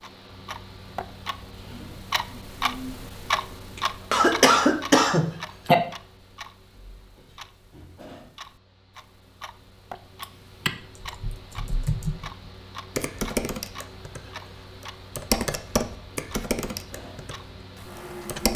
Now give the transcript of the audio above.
(no speech)